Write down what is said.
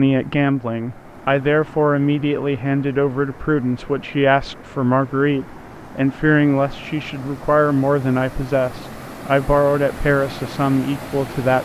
money at gambling. I therefore immediately handed over to Prudence what she asked for Marguerite, and fearing lest she should require more than I possessed, I borrowed at Paris a sum equal to that